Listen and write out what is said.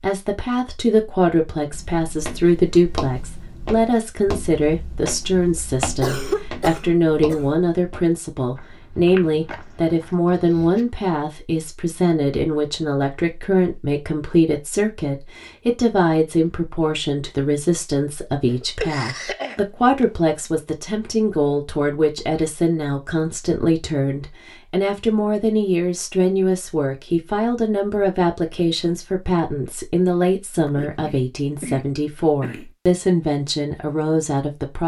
As the path to the quadruplex passes through the duplex, let us consider the Stern system, after noting one other principle, namely, that if more than one path is presented in which an electric current may complete its circuit, it divides in proportion to the resistance of each path. The quadruplex was the tempting goal toward which Edison now constantly turned, and after more than a year's strenuous work, he filed a number of applications for patents in the late summer of 1874. This invention arose out of the